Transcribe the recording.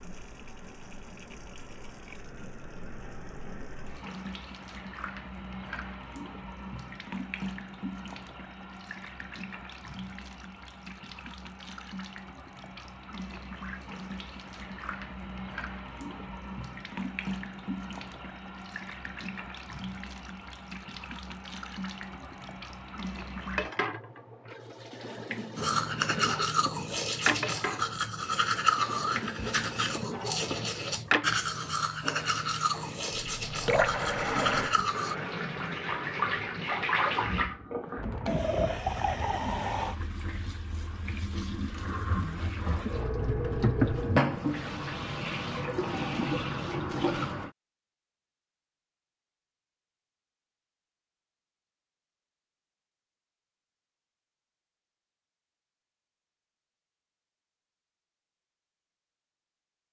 (no speech)